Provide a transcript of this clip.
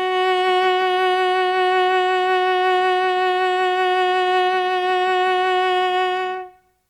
(no speech)